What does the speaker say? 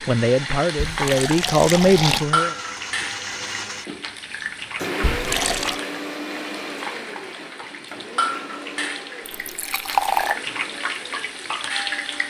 When they had parted, the lady called a maiden to her.